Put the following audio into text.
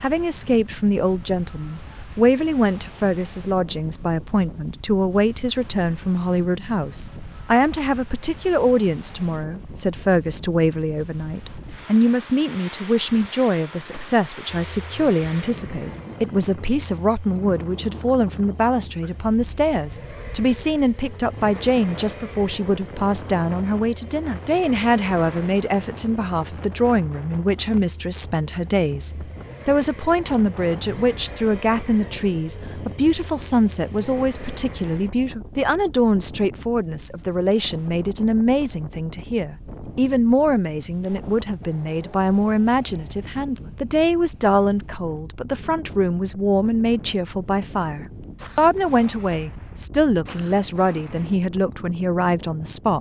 Having escaped from the old gentleman, Waverley went to Fergus's lodgings by appointment to await his return from Holyrood House. "I am to have a particular audience to-morrow," said Fergus to Waverley overnight, "and you must meet me to wish me joy of the success which I securely anticipate." It was a piece of rotten wood which had fallen from the balustrade upon the stairs, to be seen and picked up by Jane just before she would have passed down on her way to dinner. Jane had, however, made efforts in behalf of the drawing-room in which her mistress spent her days. There was a point on the bridge at which, through a gap in the trees, a beautiful sunset was always particularly beautiful. The unadorned straightforwardness of the relation made it an amazing thing to hear, even more amazing than it would have been made by a more imaginative handler. The day was dull and cold, but the front room was warm and made cheerful by fire. Gardner went away, still looking less ruddy than he had looked when he arrived on the spot.